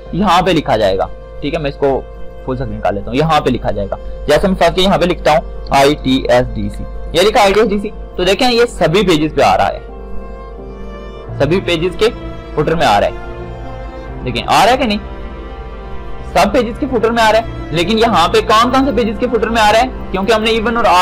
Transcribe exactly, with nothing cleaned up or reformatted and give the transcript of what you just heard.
यहाँ पे लिखा जाएगा। ठीक है, मैं इसको फुल स्क्रीन निकाल लेता हूँ। यहाँ पे लिखा जाएगा, जैसे मैं सर्च यहाँ पे लिखता हूँ I T S D C, ये लिखा I T S D C, तो देखें ये सभी पेजेस पे आ रहा है, सभी पेजेस के फुटर में आ रहा है। देखें आ रहा है कि नहीं, सब पेजेस के फुटर में आ रहा है। लेकिन यहाँ पे कौन कौन से पेजेस के फुटर में आ रहा है, क्योंकि हमने इवन और